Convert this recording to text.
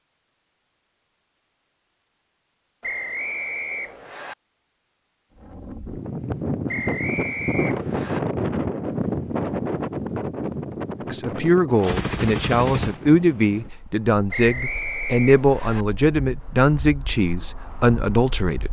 A pure gold in a chalice of eau de vie de Danzig and nibble on legitimate Danzig cheese unadulterated.